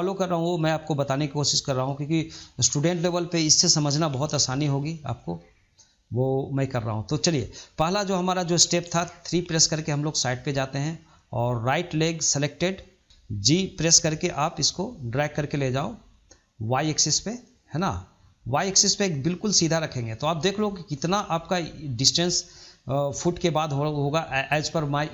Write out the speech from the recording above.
Follow कर रहा हूँ वो मैं आपको बताने की कोशिश कर रहा हूँ, क्योंकि स्टूडेंट लेवल पे इससे समझना बहुत आसानी होगी आपको, वो मैं कर रहा हूँ। तो चलिए, पहला जो हमारा जो स्टेप था 3 प्रेस करके हम लोग साइड पे जाते हैं और right leg selected, G press करके आप इसको ड्रैग करके ले जाओ Y एक्सिस पे, है ना। Y एक्सिस पे बिल्कुल सीधा रखेंगे तो आप देख लो कि कितना आपका डिस्टेंस फुट के बाद होगा एज पर माई